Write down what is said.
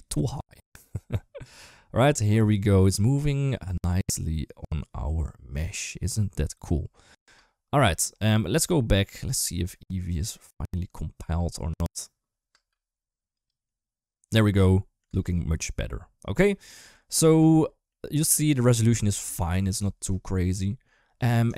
too high. Right, here we go. It's moving nicely on our mesh. Isn't that cool? All right, let's go back. Let's see if Eevee is finally compiled or not. There we go, looking much better. Okay, so you see the resolution is fine. It's not too crazy. And